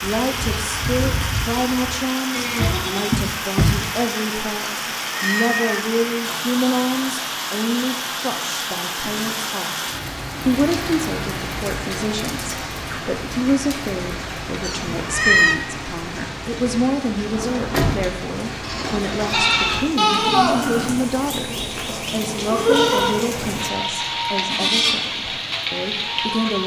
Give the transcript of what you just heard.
light of spirit, primal charms, light of body, every part, never weary, human arms, only crush thy parent's heart. He would have consulted the court physicians, but he was afraid for the child's experience upon her. It was more than he deserved, therefore, when at last the king gave him a daughter, as lovely a little princess as ever lived, began to